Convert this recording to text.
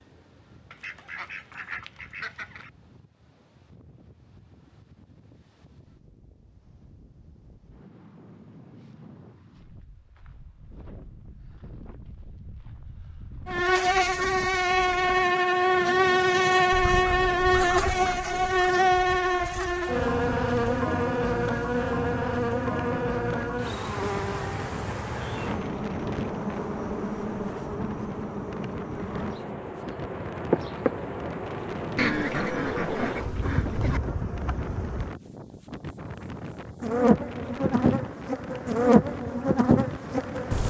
(no speech)